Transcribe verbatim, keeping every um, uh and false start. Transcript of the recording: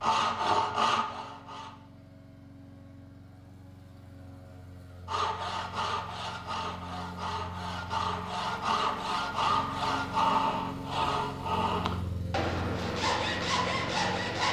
(no speech)